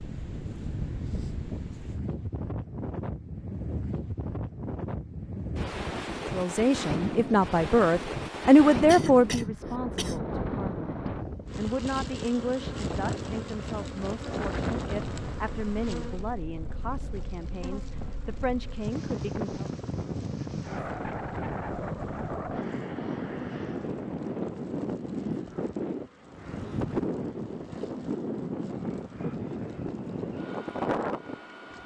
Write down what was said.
If not by birth, and who would therefore be responsible to Parliament. And would not the English and Dutch think themselves most fortunate if, after many bloody and costly campaigns, the French king could be compelled